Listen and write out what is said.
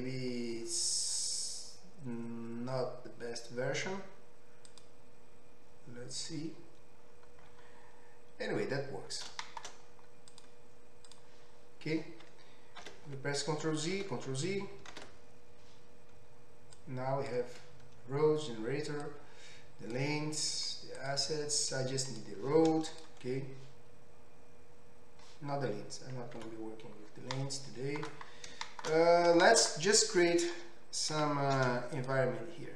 Maybe it's not the best version. Let's see. Anyway, that works. Okay, we press Ctrl Z. Now we have roads generator, the lanes, the assets. I just need the road. Okay, not the lanes. I'm not going to be working with the lanes today. Let's just create some environment here.